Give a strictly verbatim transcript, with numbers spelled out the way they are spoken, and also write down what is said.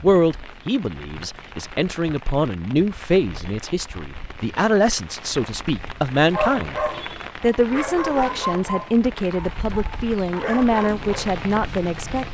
world, he believes, is entering upon a new phase in its history, the adolescence, so to speak, of mankind. That the recent elections had indicated the public feeling in a manner which had not been expected.